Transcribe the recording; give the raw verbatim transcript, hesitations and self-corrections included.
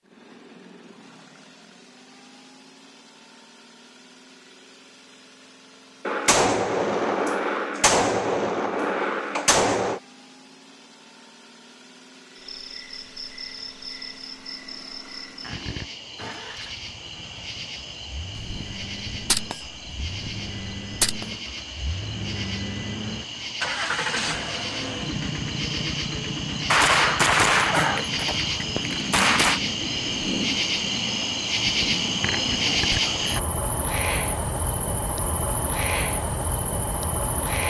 (no speech)